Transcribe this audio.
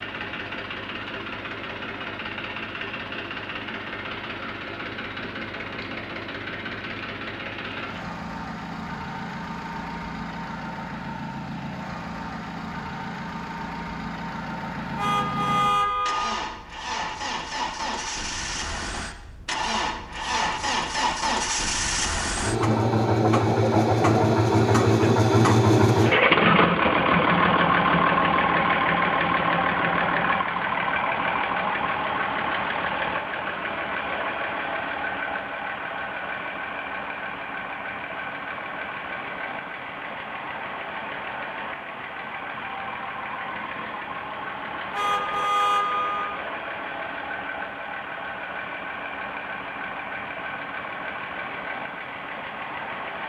(no speech)